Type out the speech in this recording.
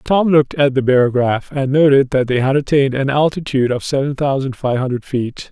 Tom looked at the barograph and noted that they had attained an altitude of 7,500 feet.